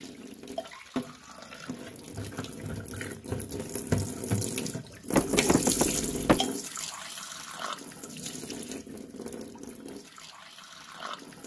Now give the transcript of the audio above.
(no speech)